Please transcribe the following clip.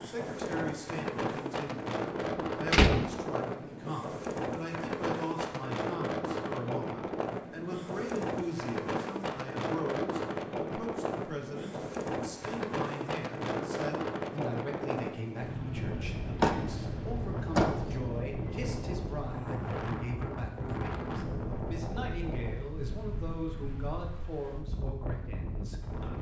Secretary of State continued, I have always tried to be calm, but I think I lost my calmness for a moment, and with great enthusiasm I arose, approached the President, extended my hand, and said, And directly they came back from church, the prince, overcome with joy, kissed his bride and gave her back her wings. Miss Nightingale is one of those whom God forms for great ends.